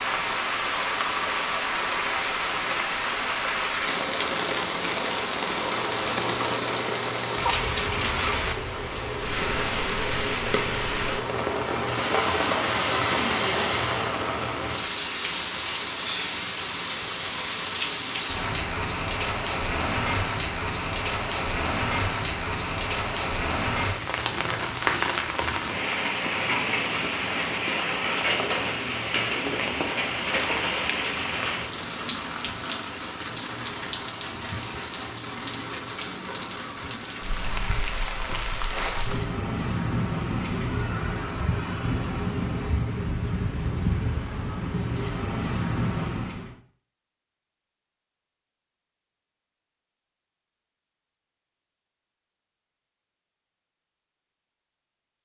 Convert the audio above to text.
(no speech)